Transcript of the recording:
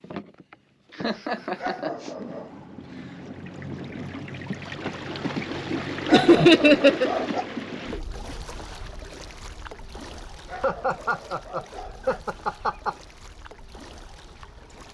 (no speech)